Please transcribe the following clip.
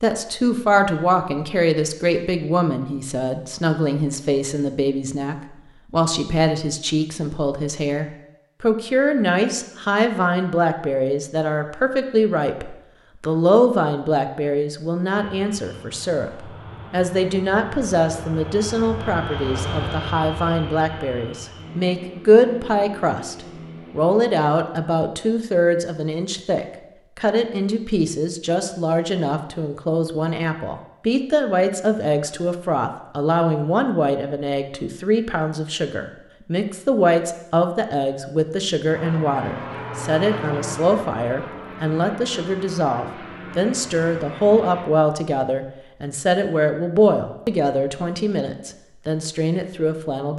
"That's too far to walk and carry this great big woman," he said, snuggling his face in the baby's neck, while she patted his cheeks and pulled his hair. "Procure nice, high-vine blackberries that are perfectly ripe. The low-vine blackberries will not answer for syrup, as they do not possess the medicinal properties of the high-vine blackberries. Make good pie crust. Roll it out about 2/3 of an inch thick. Cut it into pieces just large enough to enclose 1 apple. Beat the whites of eggs to a froth, allowing 1 white of an egg to 3 pounds of sugar. Mix the whites of the eggs with the sugar and water. Set it on a slow fire and let the sugar dissolve. Then stir the whole up well together and set it where it will boil together 20 minutes. Then strain it through a flannel